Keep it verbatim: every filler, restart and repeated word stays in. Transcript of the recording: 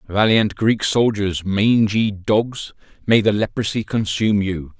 Valiant Greek soldiers, mangy dogs, may the leprosy consume you.